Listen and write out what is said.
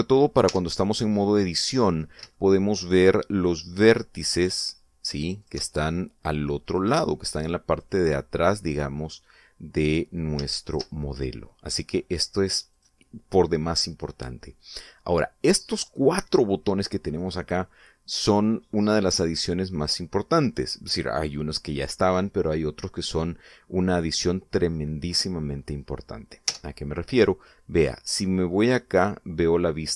todo para cuando estamos en modo edición, podemos ver los vértices, ¿sí?, que están al otro lado, que están en la parte de atrás, digamos, de nuestro modelo. Así que esto es por demás importante. Ahora, estos 4 botones que tenemos acá son una de las adiciones más importantes. Es decir, hay unos que ya estaban, pero hay otros que son una adición tremendísimamente importante. ¿A qué me refiero? Vea, si me voy acá, veo la vista